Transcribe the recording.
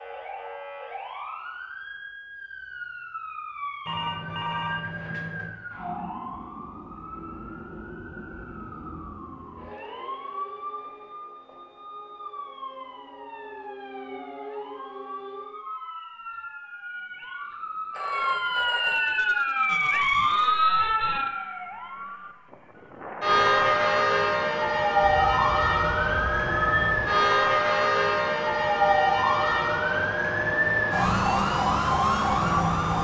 (no speech)